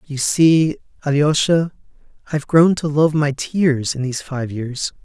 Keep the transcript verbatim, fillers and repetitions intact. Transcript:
You see, Alyosha, I've grown to love my tears in these five years.